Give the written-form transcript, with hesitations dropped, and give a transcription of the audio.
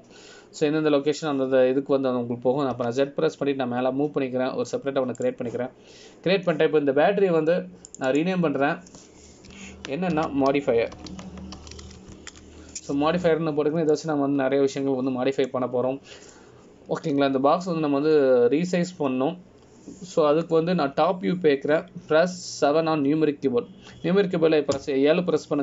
So எந்தெந்த location அந்த இதுக்கு வந்து உங்களுக்கு போகும். அப்போ நான் Z ப்ரெஸ் பண்ணிவிட்டு நான் மேலே மூவ் பண்ணிக்கிறேன். ஒரு செப்பரேட்டாக ஒன்று க்ரியேட் பண்ணிக்கிறேன். க்ரியேட் பண்ணிட்டேன். இப்போ இந்த பேட்டரியை வந்து நான் ரீநேம் பண்ணுறேன். என்னென்னா மாடிஃபையர். ஸோ மாடிஃபையர்னு போட்டுக்கணும். இதை வச்சு நம்ம வந்து நிறைய விஷயங்கள் வந்து மாடிஃபை பண்ண போகிறோம். ஓகேங்களா. இந்த பாக்ஸ் வந்து நம்ம வந்து ரீசைஸ் பண்ணணும். ஸோ அதுக்கு வந்து நான் top view பேக்கிறேன். Press 7 on numeric keyboard. Numeric கீபோர்டில் ப்ரெஸ் 7 ப்ரெஸ் பண்ணுங்கள்.